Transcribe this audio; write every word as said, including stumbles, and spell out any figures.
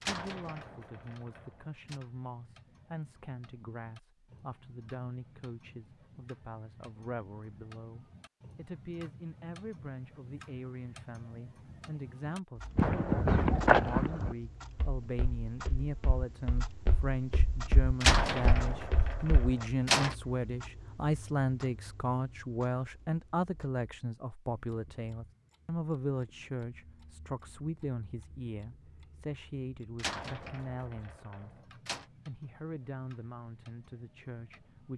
How delightful to him was the cushion of moss and scanty grass after the downy couches of the palace of revelry below. It appears in every branch of the Aryan family, and examples of modern Greek, Albanian, Neapolitan, French, German, Danish, Norwegian and Swedish, Icelandic, Scotch, Welsh and other collections of popular tales. The name of a village church struck sweetly on his ear, satiated with bacchanalian songs, and he hurried down the mountain to the church